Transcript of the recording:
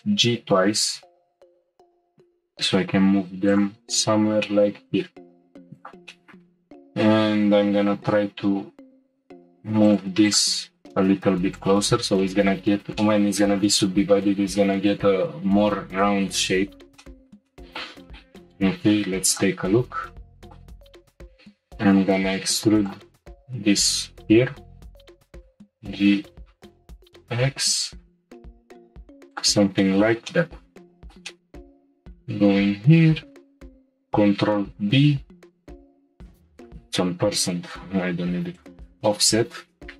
G twice, so I can move them somewhere like here. And I'm gonna try to move this a little bit closer, so it's gonna get, when it's gonna be subdivided, it's gonna get a more round shape. Okay, let's take a look. I'm gonna extrude this here, GX, something like that. Go in here, Control B, some %, I don't need it, offset,